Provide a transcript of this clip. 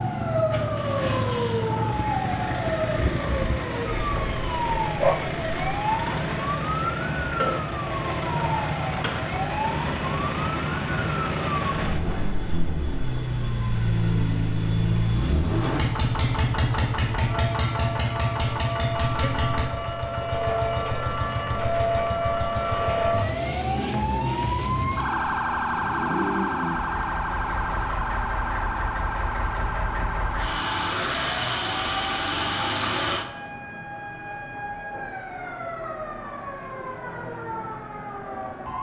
(no speech)